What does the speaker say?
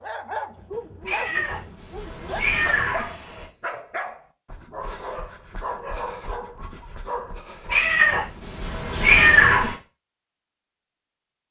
(no speech)